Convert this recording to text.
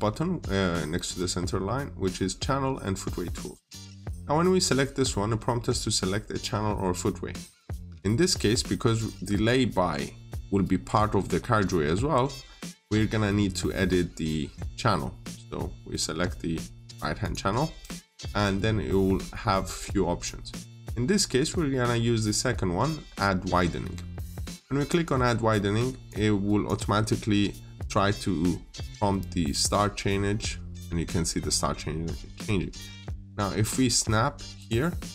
button next to the center line, which is channel and footway tools. Now when we select this one, it prompts us to select a channel or footway. In this case, because the lay-by will be part of the carriageway as well, we're gonna need to edit the channel. So we select the right hand channel, and then it will have few options. In this case, we're gonna use the second one, add widening. When we click on add widening, it will automatically try to prompt the start chainage, and you can see the start chainage changing. Now if we snap here,